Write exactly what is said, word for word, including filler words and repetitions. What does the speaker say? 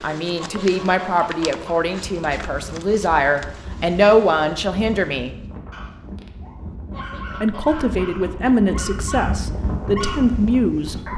I mean to leave my property according to my personal desire, and no one shall hinder me. And cultivated with eminent success, the tenth muse